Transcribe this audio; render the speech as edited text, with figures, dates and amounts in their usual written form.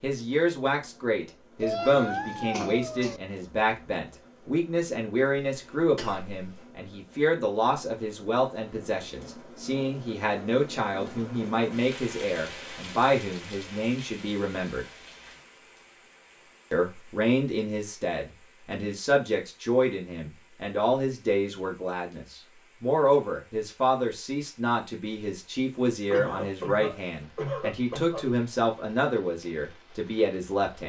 His years waxed great, his bones became wasted, and his back bent. Weakness and weariness grew upon him, and he feared the loss of his wealth and possessions, seeing he had no child whom he might make his heir, and by whom his name should be remembered. Reigned in his stead, and his subjects joyed in him, and all his days were gladness. Moreover, his father ceased not to be his chief wazir on his right hand, and he took to himself another wazir to be at his left hand.